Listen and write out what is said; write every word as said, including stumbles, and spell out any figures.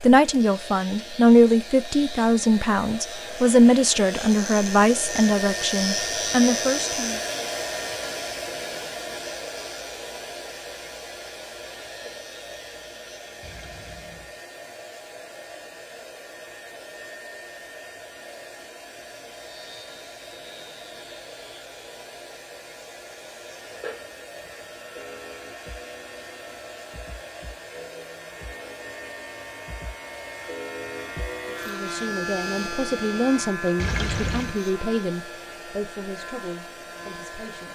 The Nightingale Fund, now nearly fifty thousand pounds, was administered under her advice and direction, and the first time soon again, and possibly learn something which would amply repay him, both for his trouble and his patience.